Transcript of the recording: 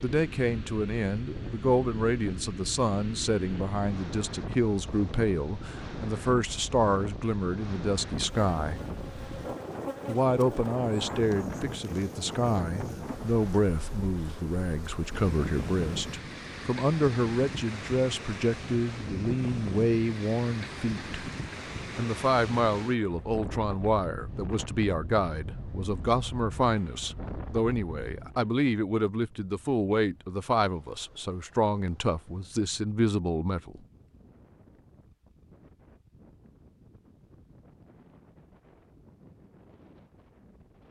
The day came to an end. The golden radiance of the sun setting behind the distant hills grew pale, and the first stars glimmered in the dusky sky. The wide-open eyes stared fixedly at the sky. No breath moved the rags which covered her breast. From under her wretched dress projected the lean, way-worn feet, and the 5-mile reel of Ultron wire that was to be our guide was of gossamer fineness, though anyway, I believe it would have lifted the full weight of the 5 of us, so strong and tough was this invisible metal.